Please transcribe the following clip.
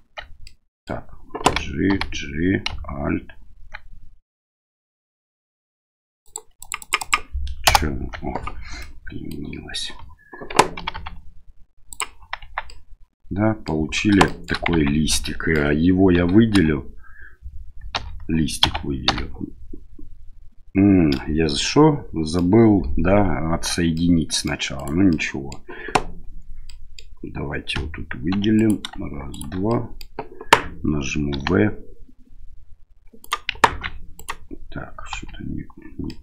Так, G, Alt, переменилось. Да, получили такой листик. Его я выделю. Листик выделю. Я что? Забыл, да, отсоединить сначала. Ну ничего. Давайте вот тут выделим. Раз, два. Нажму V. Так, что-то не